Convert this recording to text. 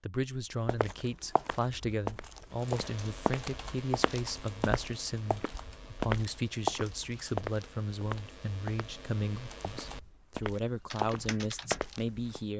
The bridge was drawn and the gates flashed together, almost into the frantic, hideous face of Master Sin, upon whose features showed streaks of blood from his wound, and rage commingled. Through whatever clouds and mists may be here